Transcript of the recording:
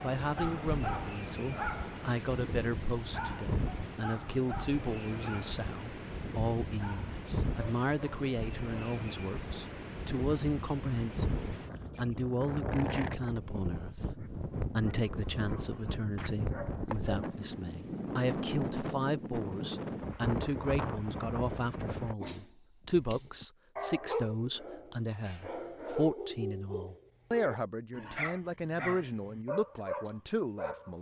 By having grumbled a little, I got a better post today, and have killed 2 boars and a sow, all in units. Admire the Creator and all his works, to us incomprehensible, and do all the good you can upon earth, and take the chance of eternity without dismay. I have killed 5 boars, and 2 great ones got off after falling, 2 bucks, 6 does, and a hare, 14 in all. There, Hubbard, you're tanned like an aboriginal, and you look like one too, laughed Malone.